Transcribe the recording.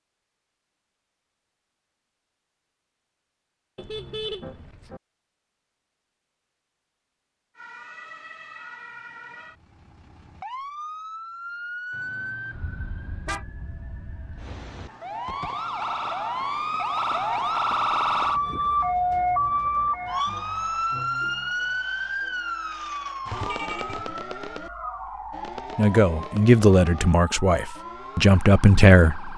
Now go and give the letter to Mark's wife. Jumped up in terror.